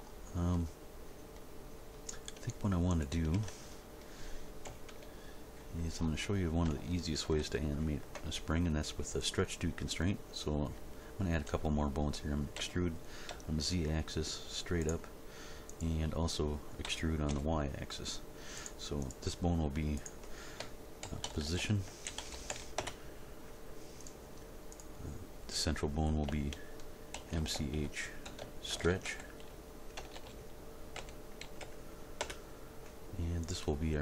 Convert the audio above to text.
I think what I want to do is I'm going to show you one of the easiest ways to animate a spring, and that's with the stretch dude constraint. So I'm going to add a couple more bones here. I'm going to extrude on the z-axis straight up, and also extrude on the y-axis. So this bone will be position. The central bone will be MCH stretch, and this will be our